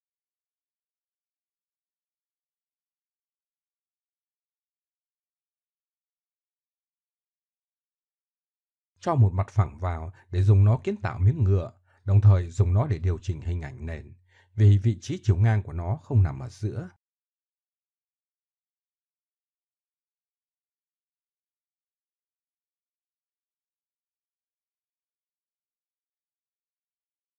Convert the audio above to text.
Cho một mặt phẳng vào để dùng nó kiến tạo miếng ngựa, đồng thời dùng nó để điều chỉnh hình ảnh nền, vì vị trí chiều ngang của nó không nằm ở giữa.